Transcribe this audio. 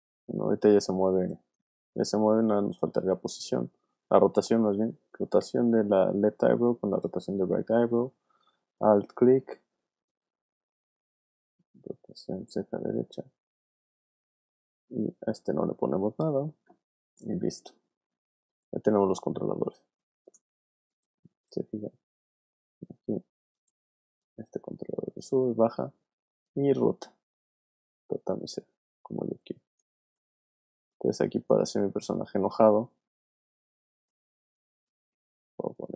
Bueno, ahorita ya se mueve, nada nos faltaría posición. La rotación más bien, rotación de la left eyebrow con la rotación de right eyebrow, alt click, rotación ceja derecha, y a este no le ponemos nada, y listo. Ya tenemos los controladores. Se fijan, aquí, este controlador sube, baja, y rota totalmente como yo quiero. Entonces aquí para hacer mi personaje enojado, puedo poner